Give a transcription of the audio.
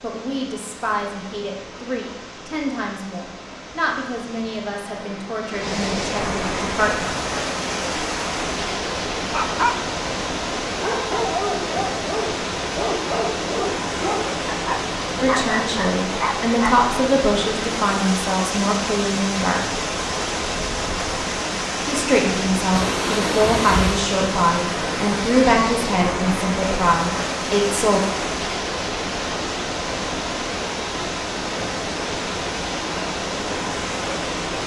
but we despise and hate it 3, 10 times more, not because many of us have been tortured in an attempted compartment. Returned Chili, and the tops of the bushes defined themselves more clearly in the dark. He straightened himself to the full height of his short body and threw back his head in simple pride. 8 sold.